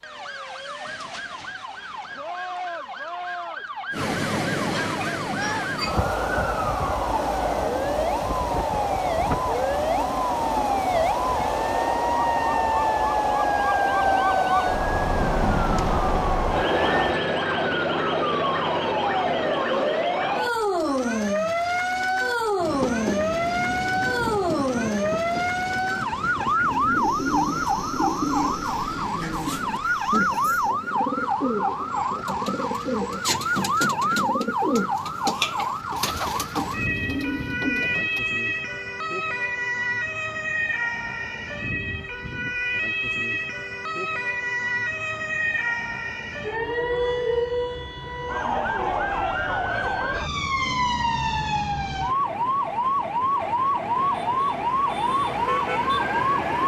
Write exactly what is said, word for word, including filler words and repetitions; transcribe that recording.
(no speech)